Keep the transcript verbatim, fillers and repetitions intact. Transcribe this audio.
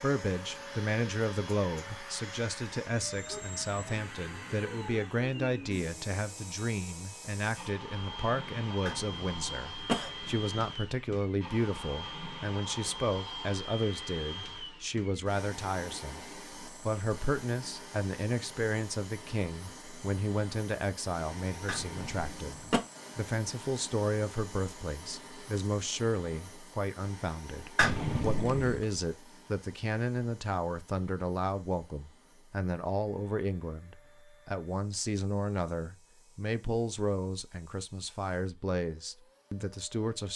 Burbage, the manager of the Globe, suggested to Essex and Southampton that it would be a grand idea to have the Dream enacted in the park and woods of Windsor. She was not particularly beautiful, and when she spoke, as others did, she was rather tiresome. But her pertness and the inexperience of the king when he went into exile made her seem attractive. The fanciful story of her birthplace is most surely quite unfounded. What wonder is it that the cannon in the Tower thundered a loud welcome, and that all over England, at one season or another, maypoles rose and Christmas fires blazed, that the Stuarts of